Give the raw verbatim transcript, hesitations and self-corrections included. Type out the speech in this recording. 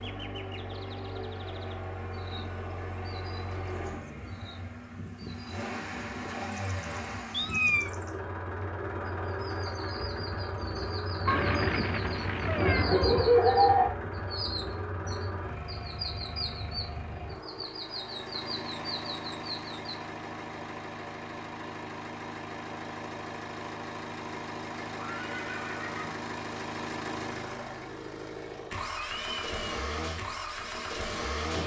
(no speech)